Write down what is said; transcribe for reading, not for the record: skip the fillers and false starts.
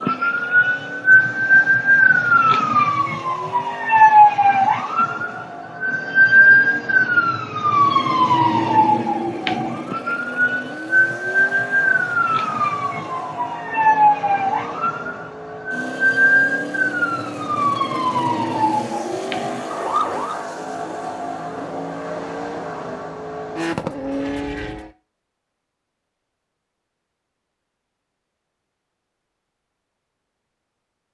(no speech)